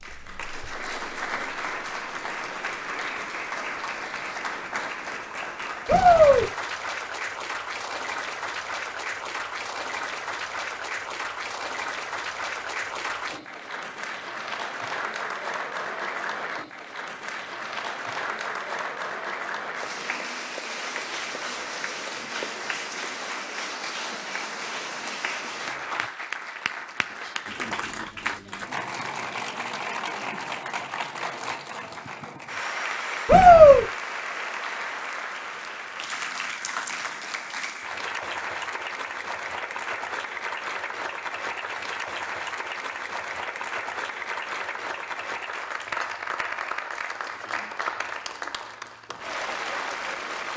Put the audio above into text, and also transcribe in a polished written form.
(no speech)